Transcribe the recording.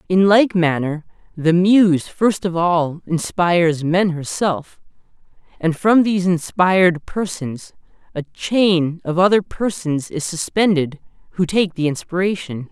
In like manner, the muse first of all inspires men herself, and from these inspired persons, a chain of other persons is suspended who take the inspiration.